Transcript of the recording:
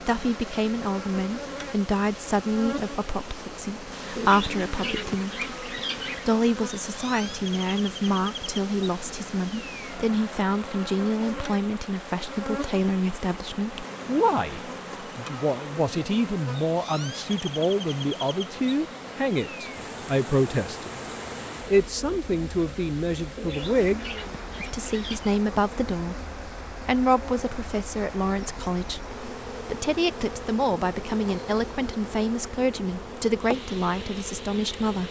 Duffy became an alderman and died suddenly of apoplexy after a public dinner. Dolly was a society man of mark till he lost his money. Then he found congenial employment in a fashionable tailoring establishment. Why, was it even more unsuitable than the other two? Hang it, I protested. It's something to have been measured for the wig. To see his name above the door. And Rob was a professor at Lawrence College. But Teddy eclipsed them all by becoming an eloquent and famous clergyman, to the great delight of his astonished mother.